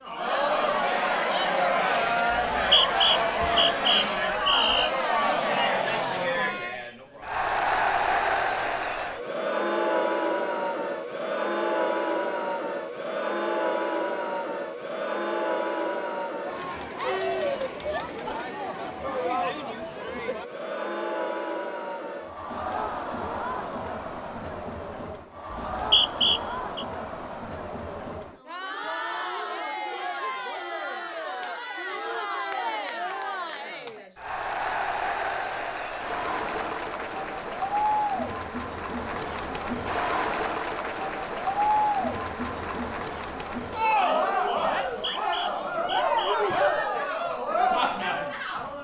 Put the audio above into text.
(no speech)